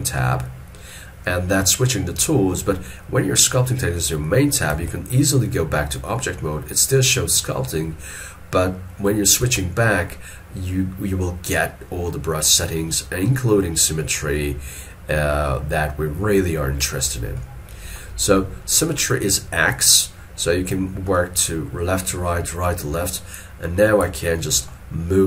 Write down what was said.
tab, and that's switching the tools. But when your sculpting text is your main tab, you can easily go back to object mode. It still shows sculpting, but when you're switching back, you will get all the brush settings, including symmetry, that we really are interested in. So symmetry is X, so you can work to left to right, right to left, and now I can just move